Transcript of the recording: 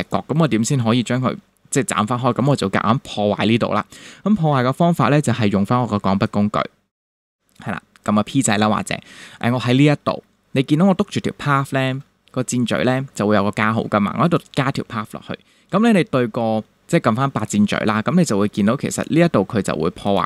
角，咁我點先可以將佢即係斬翻開？咁我就夾硬破壞呢度啦。咁破壞嘅方法咧就係用翻我個鋼筆工具，係啦，撳個 P 仔啦，或者我喺呢一度，你見到我篤住條 path 咧，個箭嘴咧就會有個加號噶嘛，我喺度加條 path 落去，咁咧你對個即係撳翻8箭嘴啦，咁你就會見到其實呢一度佢就會破壞